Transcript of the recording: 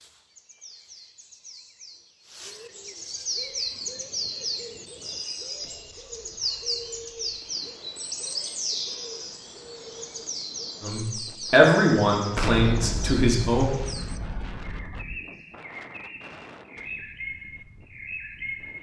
Everyone clings to his own.